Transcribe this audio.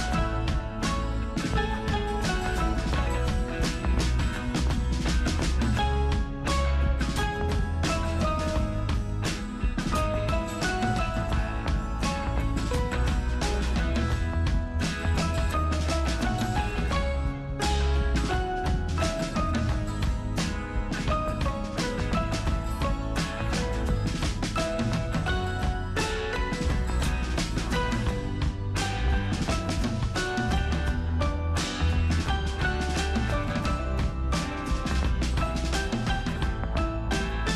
(no speech)